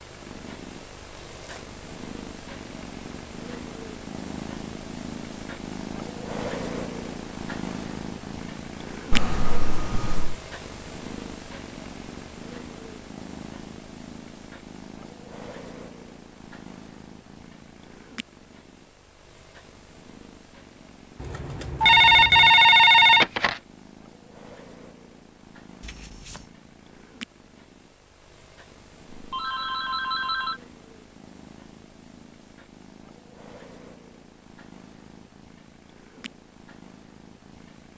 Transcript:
(no speech)